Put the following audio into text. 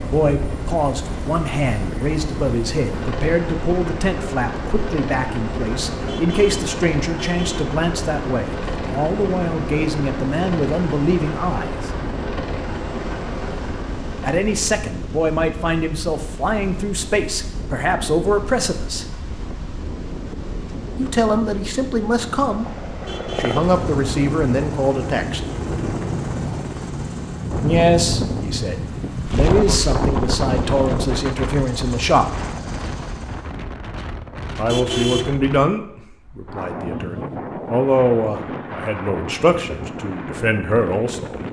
Boy paused, one hand raised above his head, prepared to pull the tent flap quickly back in place in case the stranger chanced to glance that way, all the while gazing at the man with unbelieving eyes. At any second, the boy might find himself flying through space, perhaps over a precipice. You tell him that he simply must come. She hung up the receiver and then called a taxi. Yes, he said. There is something beside Torrance's interference in the shop. I will see what can be done, replied the attorney. Although I had no instructions to defend her also.